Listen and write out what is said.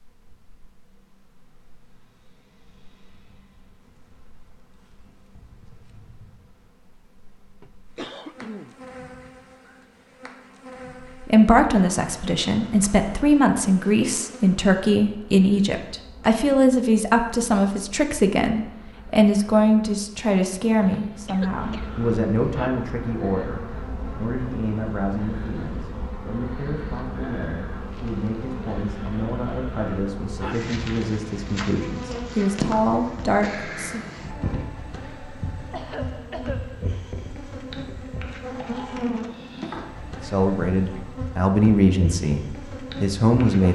Embarked on this expedition and spent 3 months in Greece, in Turkey, in Egypt. I feel as if he's up to some of his tricks again and is going to try to scare me somehow. It was at no time a tricky orator, nor did he aim at rousing the feelings. In the clearest possible manner, he would make his points, and no amount of prejudice was sufficient to resist his conclusions. He was tall, dark, celebrated Albany Regency. His home was made